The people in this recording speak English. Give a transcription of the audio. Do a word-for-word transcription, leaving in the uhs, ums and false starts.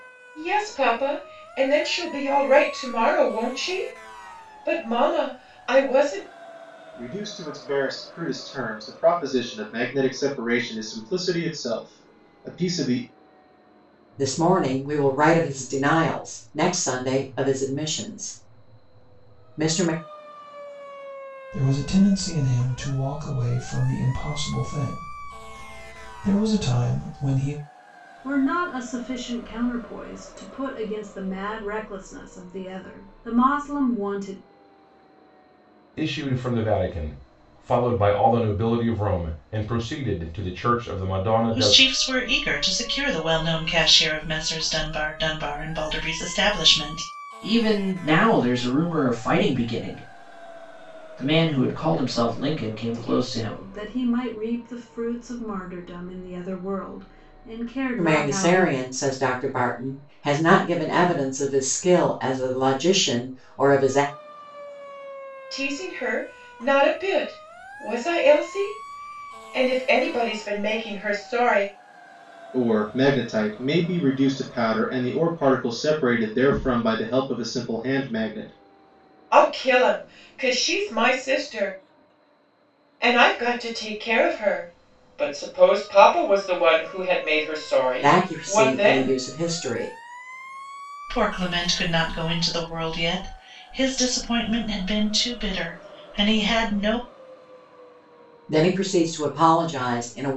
"Yes, papa, and then she'll be all right tomorrow, won't she? But, mamma, I wasn't..." Reduced to its barest, crudest terms, the proposition of magnetic separation is simplicity itself. A piece of the... This morning we will write of his denials, next Sunday of his admissions. Mister Mc... There was a tendency in him to walk away from the impossible thing. There was a time when he... We're not a sufficient counterpoise to put against the mad recklessness of the other. The Moslem wanted... Issued from the Vatican, followed by all the nobility of Rome, and proceeded to the Church of the Madonna... Whose chiefs were eager to secure the well-known cashier of Messrs. Dunbar, Dunbar, and Balderby's establishment. Even now there's a rumor of fighting beginning. The man who had called himself Lincoln came close to him. That he might reap the fruits of martyrdom in the other world, and cared not how... Bagdasarian, says Doctor Barton, has not given evidence of his skill as a logician or of his... Teasing her? Not a bit. Was I, Elsie? And if anybody's been making her sorry... Or, magnetite, may be reduced to powder and the ore particles separated therefrom by the help of a simple hand magnet. I'll kill him, 'cause she's my sister. And I've got to take care of her. But suppose Papa was the one who had made her sorry. Accuracy in the use of history. Poor Clement could not go into the world yet. His disappointment had been too bitter, and he had no... Then he proceeds to apologize in a